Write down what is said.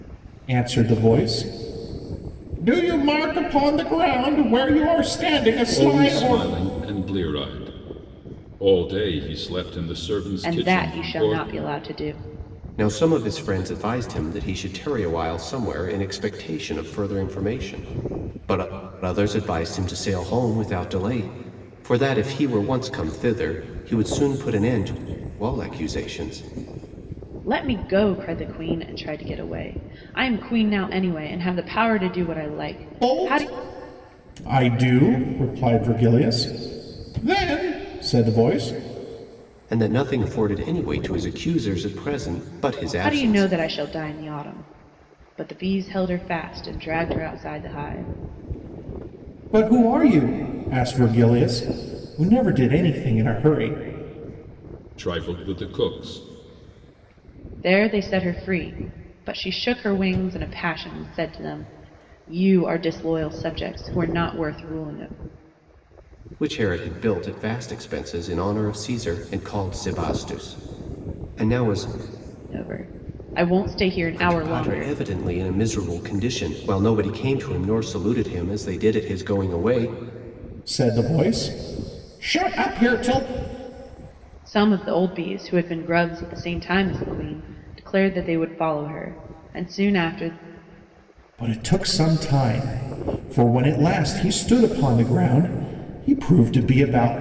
answered the voice. "Do you mark upon the ground where you are standing a slide?" Always smiling and blear-eyed. All day he slept in the servants' kitchen. And that you shall not be allowed to do. Now some of his friends advised him that he should tarry a while somewhere in expectation of further information. But others advised him to sail home without delay, for that if he were once come thither, he would soon put an end to all accusations. "Let me go," cried the queen, and tried to get away. "I am queen now anyway, and have the power to do what I like." "I do," replied Virgilius. "Then," said the voice, and that nothing afforded any weight to his accusers at present but his absence. "How do you know that I shall die in the autumn?" But the bees held her fast and dragged her outside the hive. "But who are you?" asked Virgilius, who never did anything in a hurry. "Trifled with the cooks." There they set her free, but she shook her wings in a passion and said to them, "You are disloyal subjects who are not worth ruling over." Which Herod had built at vast expenses in honor of Caesar and called Sebastus. And now was over. I won't stay here an hour longer. Evidently in a miserable condition, while nobody came to him nor saluted him as they did at his going away, said the voice. "Shut up here till..." Some of the old bees, who had been grubs at the same time as the queen, declared that they would follow her, and soon after... But it took some time, for when at last he stood upon the ground, he proved to be about